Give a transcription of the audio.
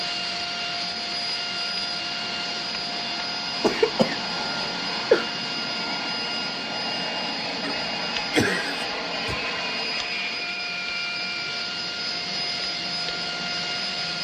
(no speech)